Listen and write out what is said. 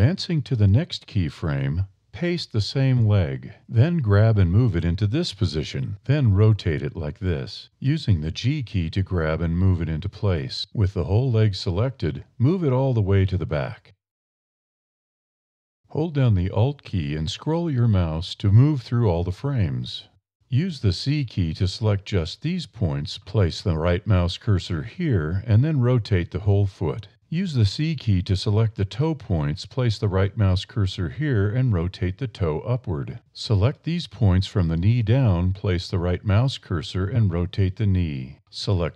Advancing to the next keyframe, paste the same leg, then grab and move it into this position, then rotate it like this, using the G key to grab and move it into place. With the whole leg selected, move it all the way to the back. Hold down the Alt key and scroll your mouse to move through all the frames. Use the C key to select just these points, place the right mouse cursor here, and then rotate the whole foot. Use the C key to select the toe points, place the right mouse cursor here, and rotate the toe upward. Select these points from the knee down, place the right mouse cursor, and rotate the knee. Select